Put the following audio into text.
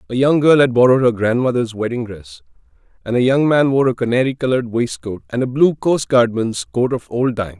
A young girl had borrowed her grandmother's wedding dress, and a young man wore a canary-colored waistcoat and a blue Coast Guardman's coat of old time.